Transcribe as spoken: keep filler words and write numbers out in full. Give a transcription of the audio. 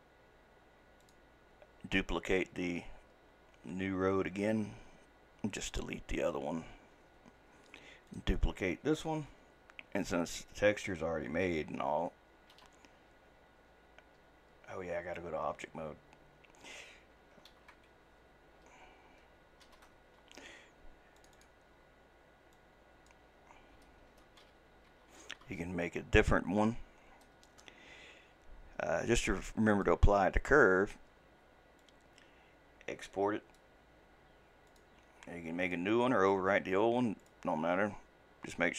duplicate the new road again, just delete the other one, duplicate this one, and since the texture's already made and all, oh yeah, I gotta go to object mode. You can make a different one. Uh, just to remember to apply the curve, export it. You can make a new one or overwrite the old one, no matter. Just make